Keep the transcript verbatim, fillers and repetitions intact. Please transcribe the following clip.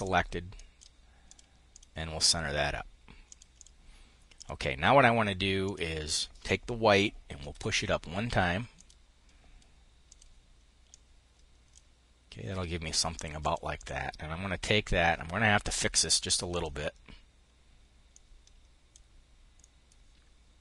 selected, and we'll center that up. Okay, now what I want to do is take the white and we'll push it up one time. Okay, that'll give me something about like that. And I'm going to take that, I'm going to have to fix this just a little bit.